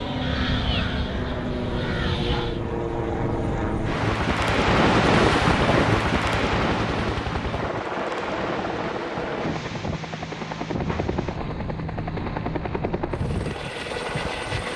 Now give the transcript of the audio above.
(no speech)